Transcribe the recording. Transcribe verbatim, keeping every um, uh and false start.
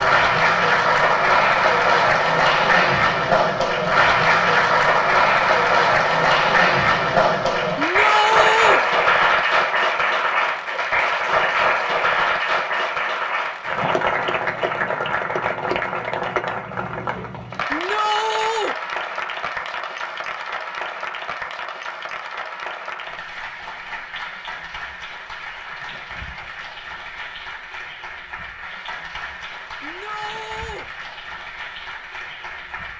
No!